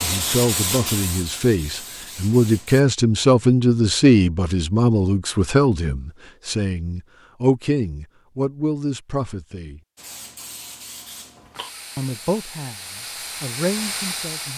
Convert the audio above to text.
He fell to buffeting his face, and would have cast himself into the sea, but his Mamelukes withheld him, saying, O king, what will this profit thee? And with both hands, raised himself